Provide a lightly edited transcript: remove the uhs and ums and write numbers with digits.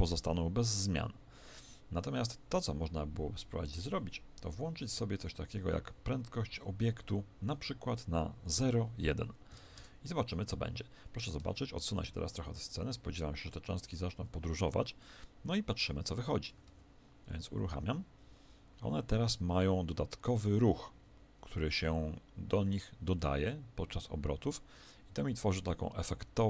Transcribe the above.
pozostaną bez zmian. Natomiast to, co można było spróbować zrobić, to włączyć sobie coś takiego jak prędkość obiektu, na przykład na 0,1. I zobaczymy, co będzie. Proszę zobaczyć, odsunę się teraz trochę od sceny, spodziewam się, że te cząstki zaczną podróżować, no i patrzymy, co wychodzi. A więc uruchamiam. One teraz mają dodatkowy ruch, który się do nich dodaje podczas obrotów i to mi tworzy taką efektową